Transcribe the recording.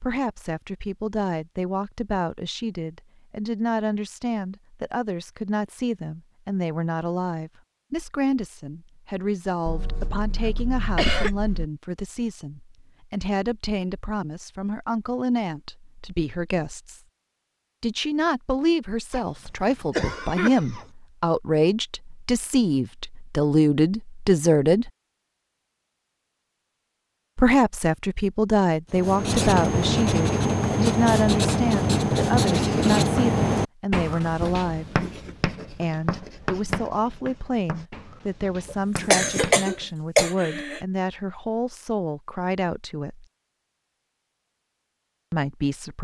Perhaps after people died they walked about as she did, and did not understand that others could not see them, and they were not alive. Miss Grandison had resolved upon taking a house in London for the season, and had obtained a promise from her uncle and aunt to be her guests. Did she not believe herself trifled with by him, outraged, deceived, deluded, deserted? Perhaps after people died they walked about as she did, and did not understand that others could not see them, and they were not alive. And it was so awfully plain that there was some tragic connection with the wood, and that her whole soul cried out to it. Might be surprised.